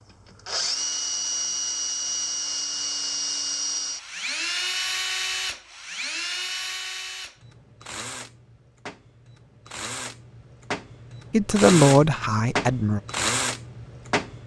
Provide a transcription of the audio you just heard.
To the Lord High Admiral.